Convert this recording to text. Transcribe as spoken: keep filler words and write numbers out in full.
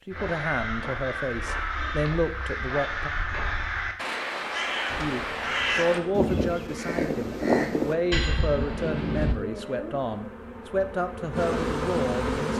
She put a hand to her face, then looked at the wet youth, saw the water jug beside him. The wave of her returning memory swept on, swept up to her with a roar that